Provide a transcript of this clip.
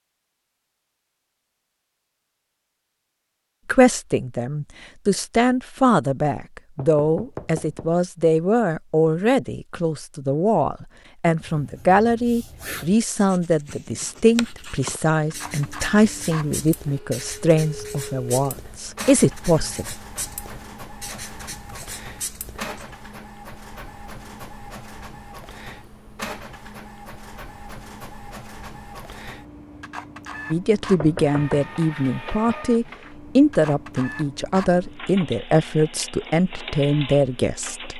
requesting them to stand farther back, though, as it was, they were already close to the wall, and from the gallery resounded the distinct, precise, enticingly rhythmical strains of a waltz. Is it possible? Immediately began their evening party, interrupting each other in their efforts to entertain their guest.